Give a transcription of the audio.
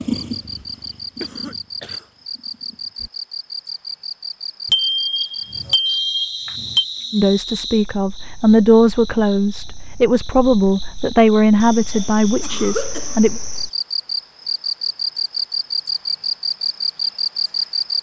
windows to speak of, and the doors were closed. It was probable that they were inhabited by witches, and it